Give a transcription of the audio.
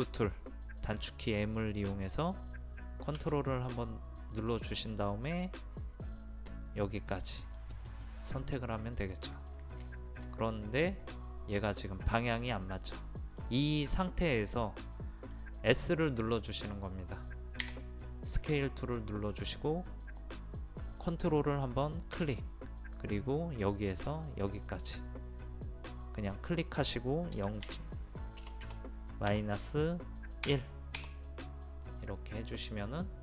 툴 단축키 M을 이용해서 컨트롤을 한번 눌러 주신 다음에 여기까지 선택을 하면 되겠죠. 그런데 얘가 지금 방향이 안 맞죠. 이 상태에서 S를 눌러 주시는 겁니다. 스케일 툴을 눌러 주시고 컨트롤을 한번 클릭, 그리고 여기에서 여기까지 그냥 클릭하시고 0-1 이렇게 해주시면은